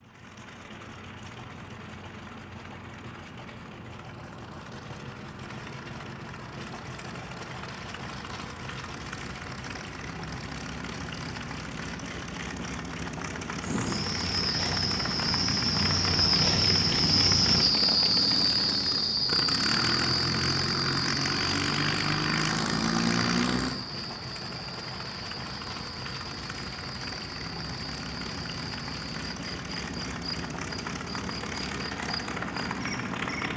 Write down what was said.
(no speech)